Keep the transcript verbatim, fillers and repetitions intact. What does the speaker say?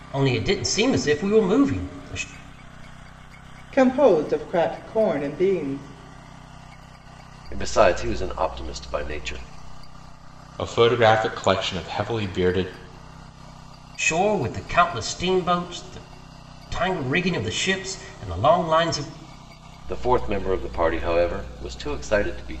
Only it didn't seem as if we were moving. Composed of cracked corn and beans. And besides, he was an optimist by nature. A photographic collection of heavily bearded shore with the countless steamboats, the tangled rigging of the ships, and the long lines of... The fourth member of the party, however, was too excited to be